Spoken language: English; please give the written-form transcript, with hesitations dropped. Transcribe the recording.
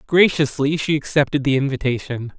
Graciously, she accepted the invitation.